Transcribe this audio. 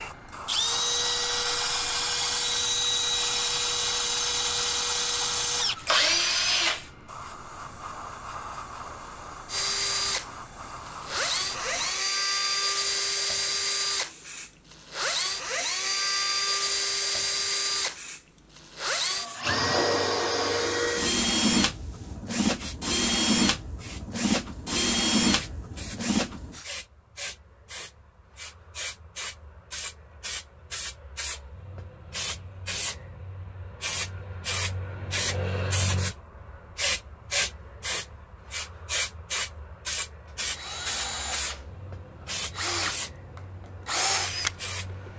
(no speech)